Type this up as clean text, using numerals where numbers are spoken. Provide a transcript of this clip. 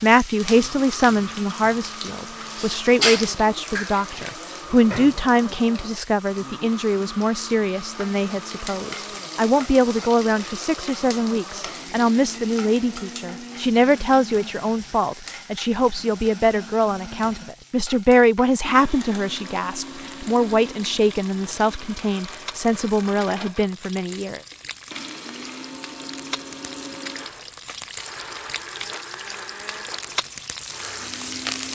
Matthew, hastily summoned from the harvest field, was straightway dispatched for the doctor, who in due time came to discover that the injury was more serious than they had supposed. "I won't be able to go around for 6 or 7 weeks, and I'll miss the new lady teacher. She never tells you it's your own fault, and she hopes you'll be a better girl on account of it." "Mr. Barry, what has happened to her?" she gasped, more white and shaken than the self-contained, sensible Marilla had been for many years.